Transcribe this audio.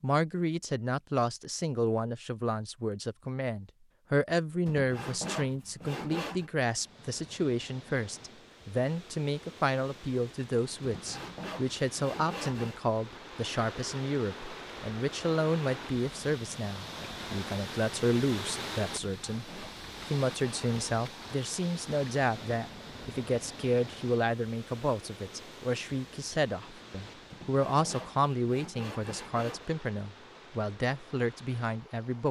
Marguerite had not lost a single one of Chauvelin's words of command. Her every nerve was trained to completely grasp the situation first, then to make a final appeal to those wits, which had so often been called the sharpest in Europe, and which alone might be of service now. "We cannot let her loose, that's certain," he muttered to himself. "There seems no doubt that, if he gets scared, he will either make a bolt of it, or shriek his head off." Who were also calmly waiting for the Scarlet Pimpernel, while death lurked behind every boat.